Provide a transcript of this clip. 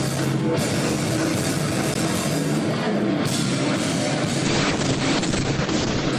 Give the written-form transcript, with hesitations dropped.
(no speech)